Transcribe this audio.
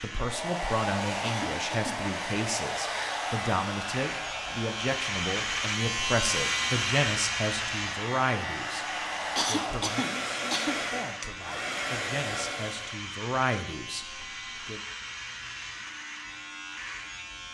The personal pronoun in English has three cases: the dominative, the objectionable, and the oppressive. The genus has two varieties. Good provider, bad provider. The genus has two varieties. Good